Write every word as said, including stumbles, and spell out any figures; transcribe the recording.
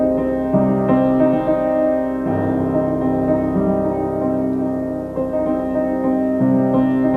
(no speech)